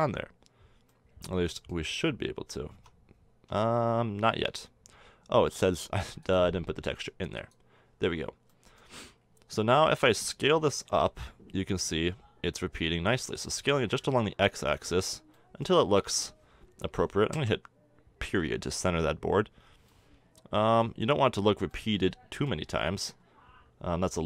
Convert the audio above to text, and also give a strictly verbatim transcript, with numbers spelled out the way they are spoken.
on there. At least we should be able to. Um, not yet. Oh, it says I uh, didn't put the texture in there. There we go. So now if I scale this up, you can see it's repeating nicely. So scaling it just along the x-axis until it looks appropriate. I'm going to hit period to center that board. Um, you don't want it to look repeated too many times. Um, that's a